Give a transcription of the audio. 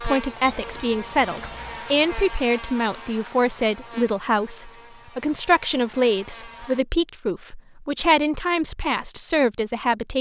point of ethics being settled, Anne prepared to mount the aforesaid little house, a construction of laths, with a peaked roof, which had in times past served as a habitation